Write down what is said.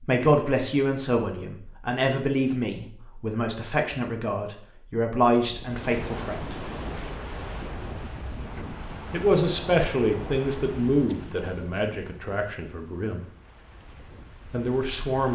May God bless you and Sir William, and ever believe me, with most affectionate regard, your obliged and faithful friend. It was especially things that moved that had a magic attraction for Grimm, and there were swarms